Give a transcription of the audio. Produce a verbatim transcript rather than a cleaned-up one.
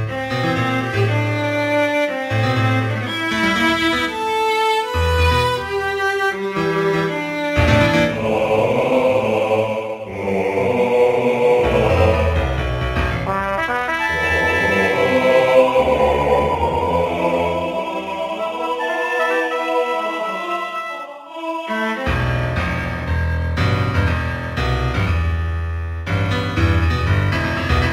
(no speech)